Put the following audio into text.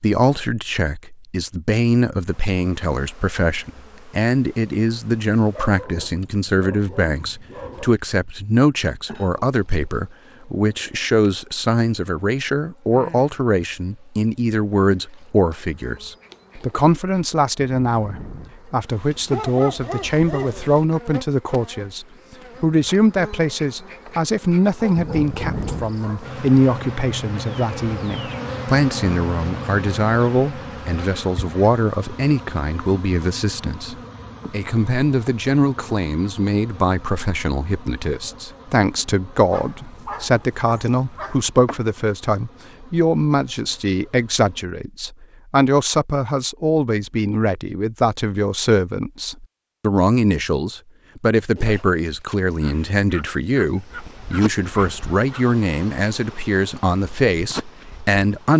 The altered check is the bane of the paying teller's profession, and it is the general practice in conservative banks to accept no checks or other paper which shows signs of erasure or alteration in either words or figures. The conference lasted an hour, after which the doors of the chamber were thrown open to the courtiers, who resumed their places as if nothing had been kept from them in the occupations of that evening. Plants in the room are desirable, and vessels of water of any kind will be of assistance. A compend of the general claims made by professional hypnotists. "Thanks to God," said the cardinal, who spoke for the first time, "Your Majesty exaggerates, and your supper has always been ready with that of your servants." The wrong initials, but if the paper is clearly intended for you, you should first write your name as it appears on the face, and